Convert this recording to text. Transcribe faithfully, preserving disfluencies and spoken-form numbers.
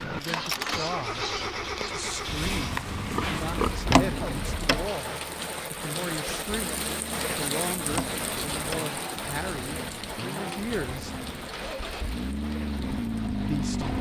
and then to cry, to scream, to knock his head against the wall. But the more you shriek, the longer and the more harried your ears. Beastie